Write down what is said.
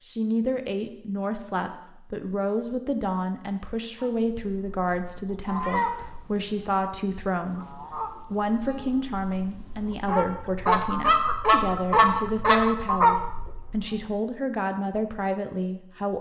She neither ate nor slept, but rose with the dawn and pushed her way through the guards to the temple, where she saw 2 thrones, one for King Charming and the other for Troutina, together into the fairy palace, and she told her godmother privately how